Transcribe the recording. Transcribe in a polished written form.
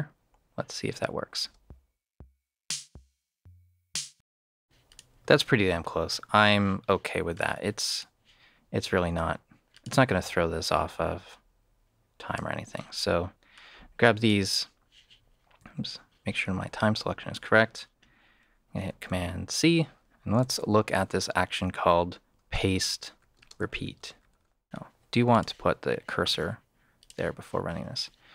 Let's see if that works. That's pretty damn close. I'm okay with that. It's really not. It's not going to throw this off of time or anything. So grab these. Oops, make sure my time selection is correct. I'm going to hit Command C, and let's look at this action called paste repeat. Now, do you want to put the cursor there before running this?